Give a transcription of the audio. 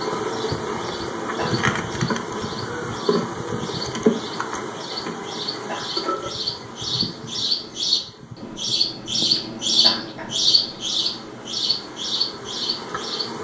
(no speech)